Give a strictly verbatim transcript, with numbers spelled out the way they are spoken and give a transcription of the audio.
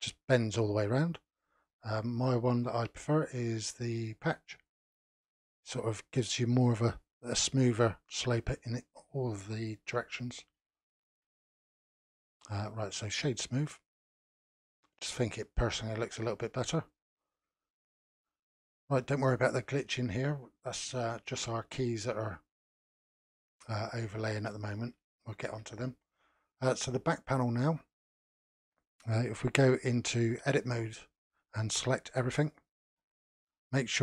just bends all the way around. Um, my one that I prefer is the patch. Sort of gives you more of a, a smoother slope in it, all of the directions. Uh, right, so shade smooth. Just think it personally looks a little bit better. Right, don't worry about the glitch in here. That's uh, just our keys that are uh, overlaying at the moment. We'll get onto them. Uh, so the back panel now, uh, if we go into edit mode and select everything, make sure